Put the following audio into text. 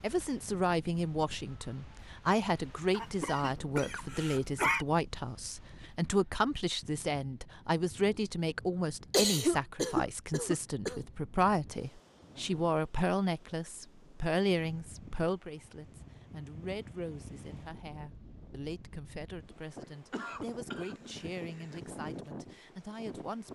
Ever since arriving in Washington, I had a great desire to work for the ladies of the White House, and to accomplish this end, I was ready to make almost any sacrifice consistent with propriety. She wore a pearl necklace, pearl earrings, pearl bracelets, and red roses in her hair. The late Confederate president, there was great cheering and excitement, and I at once